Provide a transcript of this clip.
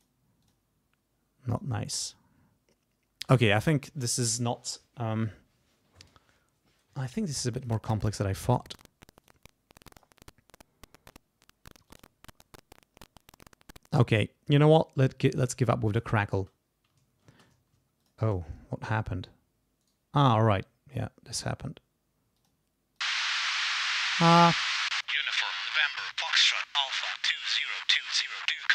Not nice. Okay, I think this is not... I think this is a bit more complex than I thought. Okay, you know what? Let's give up with the crackle. Oh, what happened? Ah, all right. Yeah, this happened. Uniform November Foxtrot Alpha 20202